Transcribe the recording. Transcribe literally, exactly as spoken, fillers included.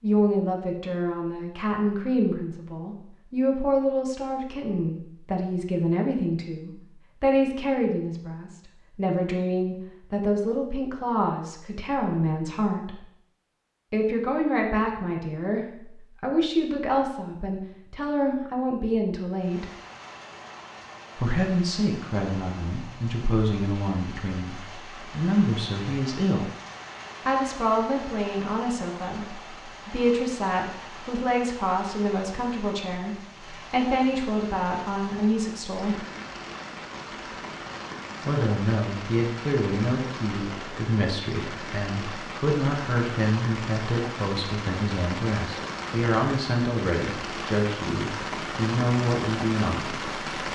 You only love Victor on the cat and cream principle. You a poor little starved kitten that he's given everything to, that he's carried in his breast, never dreaming that those little pink claws could tear out a man's heart. If you're going right back, my dear, I wish you'd look Elsa up and tell her I won't be in till late. For heaven's sake, cried Marguerite, interposing in alarm between them. Remember, sir, he is ill. At the sprawled McLean on a sofa, Beatrice sat, with legs crossed in the most comfortable chair, and Fanny twirled about on a music stool. Whether or no, he had clearly no key to the mystery, and could not hurt him who kept it close within his own breast. We are on the scent already, judge you, you know what we do not.